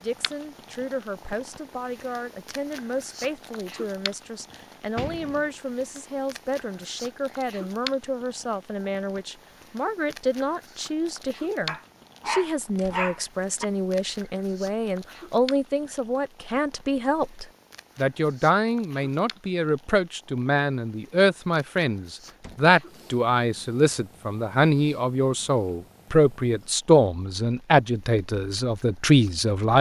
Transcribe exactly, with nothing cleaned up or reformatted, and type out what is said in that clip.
Dixon, true to her post of bodyguard, attended most faithfully to her mistress, and only emerged from Missus Hale's bedroom to shake her head and murmur to herself in a manner which Margaret did not choose to hear. She has never expressed any wish in any way, and only thinks of what can't be helped. That your dying may not be a reproach to man and the earth, my friends, that do I solicit from the honey of your soul, appropriate storms and agitators of the trees of life.